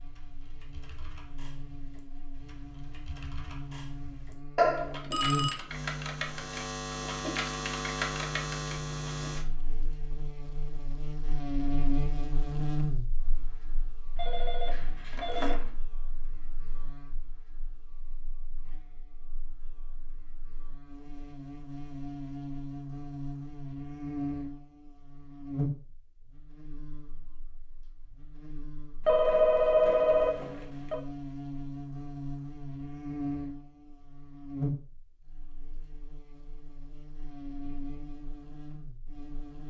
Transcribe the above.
(no speech)